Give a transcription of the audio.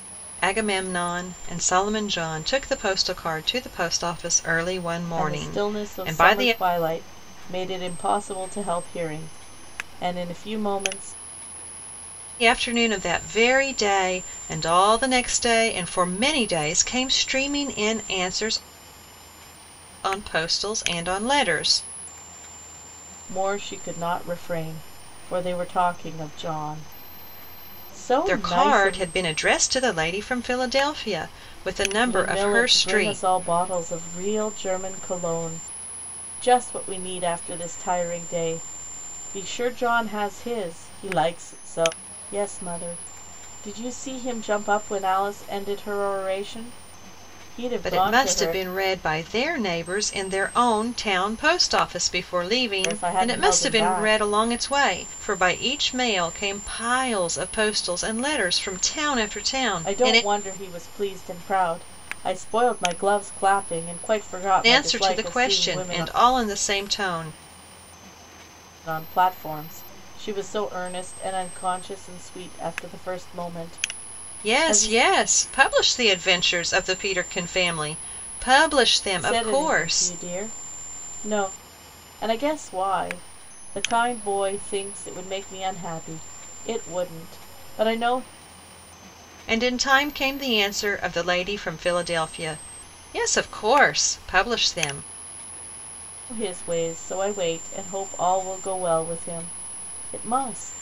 Agamemnon and Solomon John took the postal card to the post office early one morning, and the stillness of summer twilight made it impossible to help hearing. And in a few moments, the afternoon of that very day, and all the next day, and for many days, came streaming in answers on postals and on letters. More she could not refrain, for they were talking of John. Their card had been addressed to the lady from Philadelphia, with the number of her street. Bring us all bottles of real German cologne. Just what we need after this tiring day. Be sure John has his. He likes it so. Yes, Mother. Did you see him jump up when Alice ended her oration? He'd have gone to her. But it must have been read by their neighbors in their own town post office before leaving, and it must have been read along its way, for by each mail came piles of postals and letters from town after town. I don't wonder he was pleased and proud. I spoiled my gloves clapping, and quite forgot my answer to the question, and all in the same tone. On platforms. She was so earnest and unconscious and sweet after the first moment. Yes, yes. Publish the adventures of the Peterkin family. Publish them, of course. You dear? No. And I guess why. The kind boy thinks it would make me unhappy. It wouldn't. But I know. And in time came the answer of the lady from Philadelphia. Yes, of course. Publish them. His ways, so I wait and hope all will go well with him. It must.